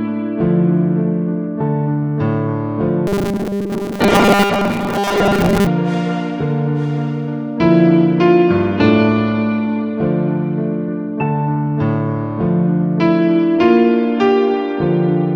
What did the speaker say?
(no speech)